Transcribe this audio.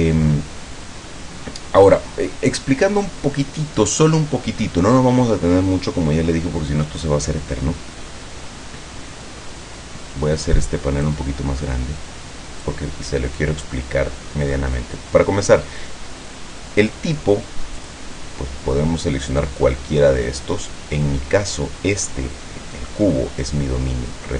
Ahora, explicando un poquitito, solo un poquitito, no nos vamos a detener mucho, como ya le dije, porque si no esto se va a hacer eterno. Voy a hacer este panel un poquito más grande, porque se lo quiero explicar medianamente. Para comenzar, el tipo, pues podemos seleccionar cualquiera de estos. En mi caso, el cubo es mi dominio.